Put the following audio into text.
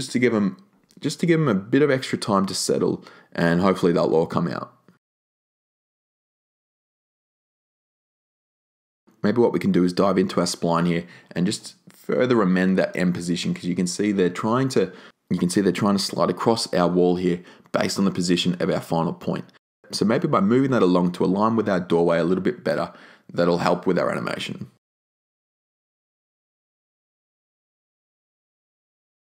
just to give them a bit of extra time to settle, and hopefully they'll all come out. Maybe what we can do is dive into our spline here and just further amend that M position, because you can see they're trying to slide across our wall here based on the position of our final point. So maybe by moving that along to align with our doorway a little bit better, that'll help with our animation.